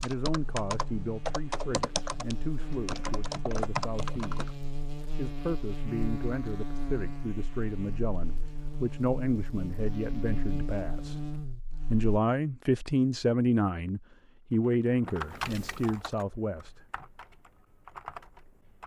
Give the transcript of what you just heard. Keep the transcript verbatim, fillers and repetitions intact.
At his own cost, he built three frigates and two sloops to explore the South Seas, his purpose being to enter the Pacific through the Strait of Magellan, which no Englishman had yet ventured to pass. In July fifteen seventy-nine, he weighed anchor and steered southwest.